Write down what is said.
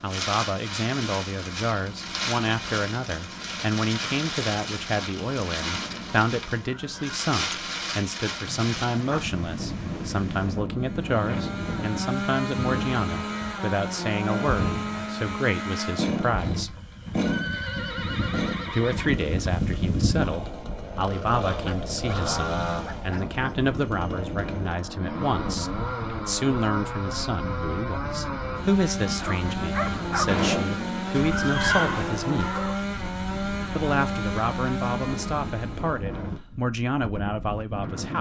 Ali Baba examined all the other jars, one after another, and when he came to that which had the oil in, found it prodigiously sunk, and stood for some time motionless, sometimes looking at the jars, and sometimes at Morgiana, without saying a word, so great was his surprise. 2 or 3 days after he was settled, Ali Baba came to see his son, and the captain of the robbers recognized him at once, and soon learned from his son who he was. "Who is this strange man," said she, "who eats no salt with his meat?" A little after the robber and Baba Mustapha had parted, Morgiana went out of Ali Baba's house